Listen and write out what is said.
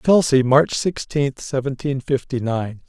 Kelsey, March 16, 1759.